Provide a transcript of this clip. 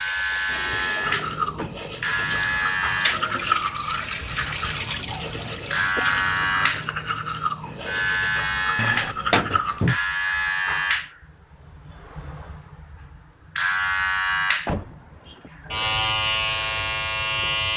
(no speech)